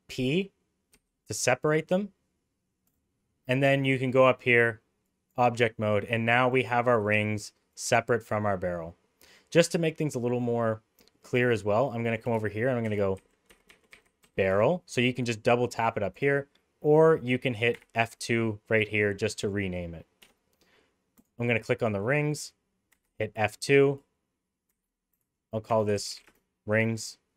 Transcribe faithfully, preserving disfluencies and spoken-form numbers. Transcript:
P to separate them. And then you can go up here, object mode, and now we have our rings separate from our barrel. Just to make things a little more clear as well, I'm going to come over here and I'm going to go barrel. So you can just double tap it up here, or you can hit F two right here just to rename it. I'm going to click on the rings, hit F two. I'll call this rings.